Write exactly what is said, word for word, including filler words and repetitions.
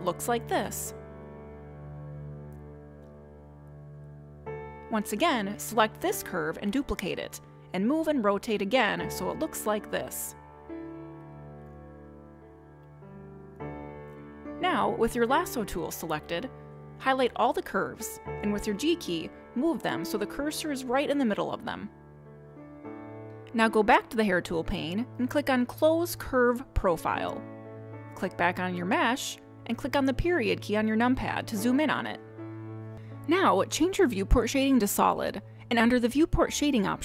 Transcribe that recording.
looks like this. Once again, select this curve and duplicate it, and move and rotate again so it looks like this. Now, with your lasso tool selected, highlight all the curves, and with your G key, move them so the cursor is right in the middle of them. Now go back to the hair tool pane and click on Close Curve Profile. Click back on your mesh, and click on the period key on your numpad to zoom in on it. Now, change your viewport shading to solid, and under the viewport shading option,